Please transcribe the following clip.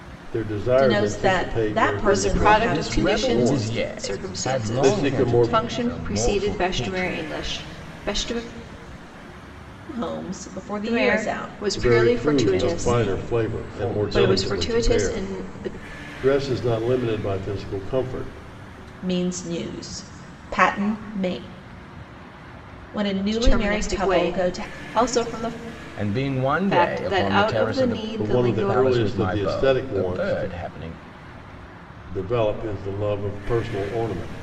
Their desire denotes that person product of conditions, circumstances, function preceded Beshtemere English. Beshtemere Holmes, before the year is out, was purely fortuitous, finer flavor and more but it was fortuitous in the dress is not limited by physical comfort. Means news. Patent mate. When a newly married couple go to also from the and being one day upon the terrace of one of the earliest of the aesthetic wants develop is the love of personal ornament.